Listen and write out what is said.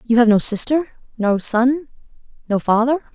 You have no sister? No son? No father?